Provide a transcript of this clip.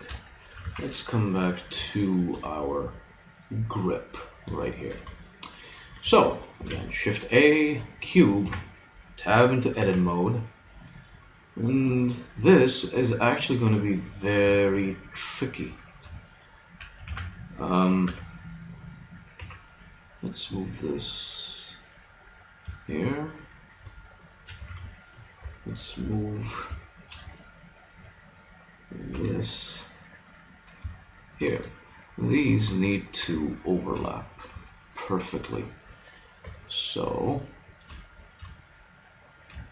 let's come back to our grip right here. So again, Shift A, cube, tab into edit mode, and this is actually going to be very tricky. Let's move this here. Let's move this here. These need to overlap perfectly. So